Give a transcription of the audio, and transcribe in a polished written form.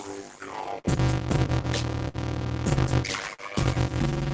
(no speech)